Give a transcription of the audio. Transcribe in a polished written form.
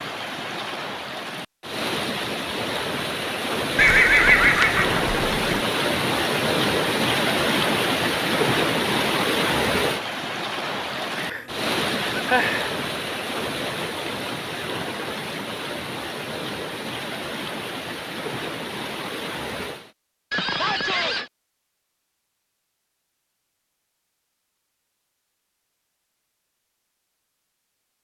(no speech)